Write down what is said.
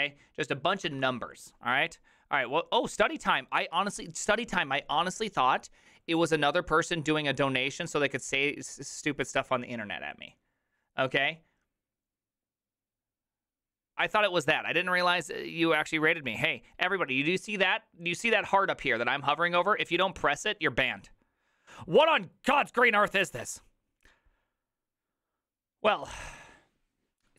Okay, just a bunch of numbers. All right. Well, oh, study time. I honestly thought it was another person doing a donation so they could say stupid stuff on the internet at me. Okay. I thought it was that. I didn't realize you actually rated me. Hey, everybody, you do see that? You see that heart up here that I'm hovering over? If you don't press it, you're banned. What on God's green earth is this? Well,